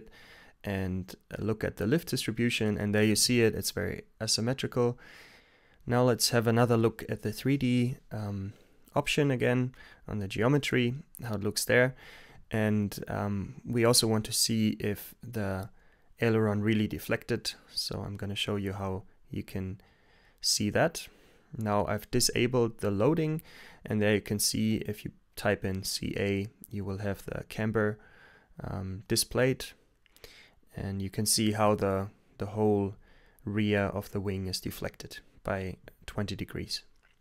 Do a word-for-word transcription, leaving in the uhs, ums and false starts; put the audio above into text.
and look at the lift distribution, and there you see it, it's very asymmetrical. Now let's have another look at the three D um, option again on the geometry, how it looks there. And um, we also want to see if the aileron really deflected. So I'm going to show you how you can see that. Now I've disabled the loading, and there you can see if you type in C A, you will have the camber um, displayed, and you can see how the, the whole rear of the wing is deflected by twenty degrees.